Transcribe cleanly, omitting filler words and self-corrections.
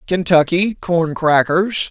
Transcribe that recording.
Kentucky corn crackers.